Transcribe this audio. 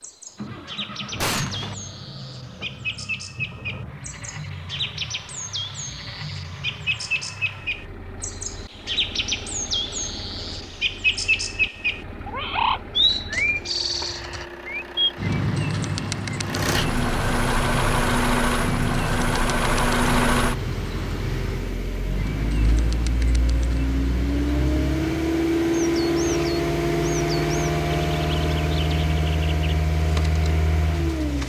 (no speech)